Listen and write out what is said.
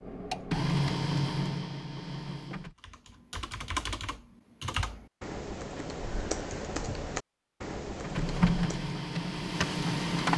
(no speech)